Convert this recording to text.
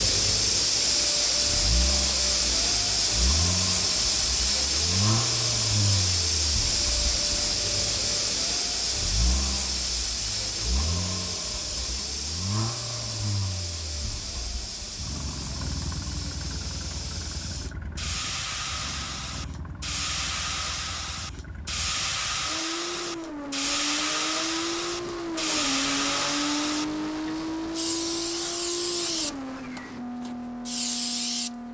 (no speech)